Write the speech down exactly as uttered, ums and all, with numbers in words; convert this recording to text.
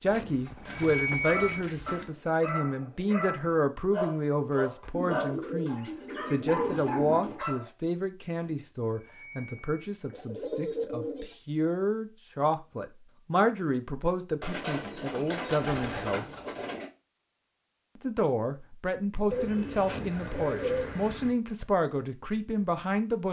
Jackie, who had invited her to sit beside him and beamed at her approvingly over his porridge and cream, suggested a walk to his favourite candy store and the purchase of some sticks of pure chocolate. Marjorie proposed a picnic at old Government House. At the door Breton posted himself in the porch, motioning to Spargo to creep in behind the bushes